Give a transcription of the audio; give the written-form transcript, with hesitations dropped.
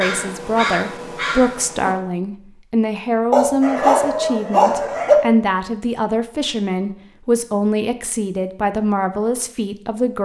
Grace's brother, Brooks Darling, in the heroism of his achievement, and that of the other fishermen was only exceeded by the marvelous feat of the girl